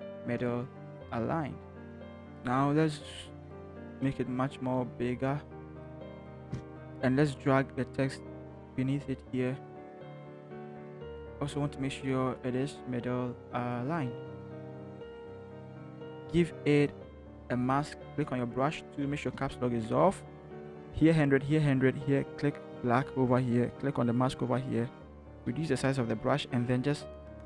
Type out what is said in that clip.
metal align. Now let's make it much more bigger, and let's drag the text beneath it here. Also want to make sure it is metal aligned. Give it a mask. Click on your brush to make sure caps lock is off. Here 100, here 100, here click black over here, click on the mask over here, reduce the size of the brush, and then just